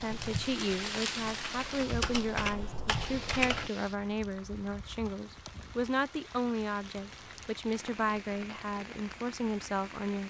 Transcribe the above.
attempt to cheat you, which has happily opened your eyes to the true character of our neighbours at North Shingles, was not the only object which Mr. Bygrave had in forcing himself on your